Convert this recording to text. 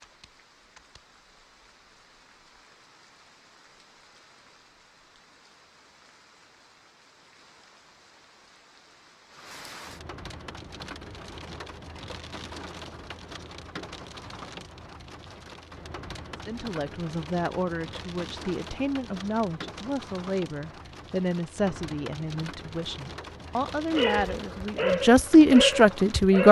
Intellect was of that order to which the attainment of knowledge is less a labor than a necessity and an intuition. All other matters we are justly instructed to regard